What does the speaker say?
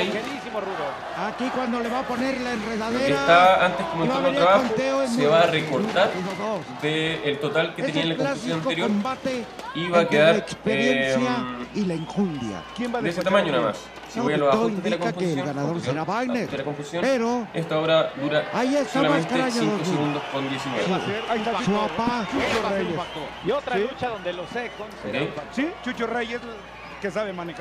Aquí cuando le va a poner la enredadera. Lo que estaba antes como entorno de trabajo se va a recortar del total que tenía en la construcción anterior y va a quedar de ese tamaño nada más. Si voy a los ajustes de la composición, pero esta obra dura solamente 5 segundos con 19. Y otra lucha donde los secos. ¿Sí? Chucho Reyes que sabe manejar.